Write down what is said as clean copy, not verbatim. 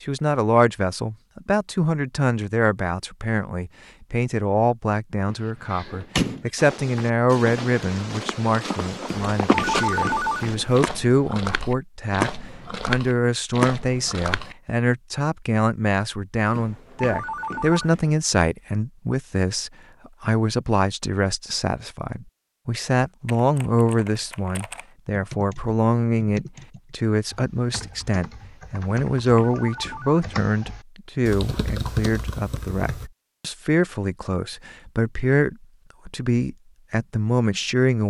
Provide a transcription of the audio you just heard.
She was not a large vessel, about 200 tons or thereabouts apparently, painted all black down to her copper, excepting a narrow red ribbon which marked the line of her sheer. She was hove to on the port tack under a storm staysail, and her top-gallant masts were down on deck. There was nothing in sight, and with this I was obliged to rest satisfied. We sat long over this one, therefore prolonging it to its utmost extent, and when it was over we both turned to and cleared up the wreck. It was fearfully close, but appeared to be at the moment shearing